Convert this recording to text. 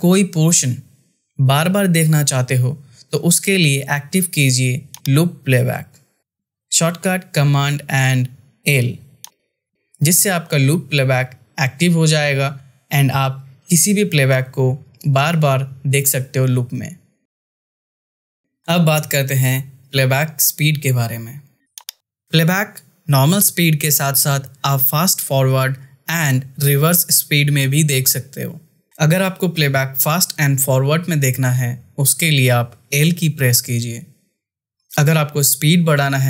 कोई पोर्शन बार बार देखना चाहते हो तो उसके लिए एक्टिव कीजिए loop playback, shortcut command and L, जिससे आपका लूप प्लेबैक एक्टिव हो जाएगा एंड आप किसी भी प्लेबैक को बार बार देख सकते हो लूप में। अब बात करते हैं प्लेबैक स्पीड के बारे में। प्लेबैक नॉर्मल स्पीड के साथ साथ आप fast forward and reverse speed में भी देख सकते हो। अगर आपको प्लेबैक फास्ट एंड फॉरवर्ड में देखना है उसके लिए आप एल की प्रेस कीजिए। अगर आपको स्पीड बढ़ाना है